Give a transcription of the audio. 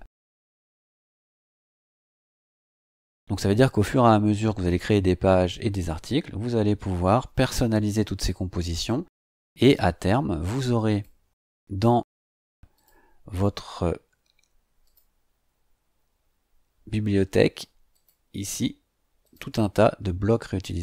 Donc ça veut dire qu'au fur et à mesure que vous allez créer des pages et des articles, vous allez pouvoir personnaliser toutes ces compositions et à terme, vous aurez dans votre bibliothèque ici tout un tas de blocs réutilisables.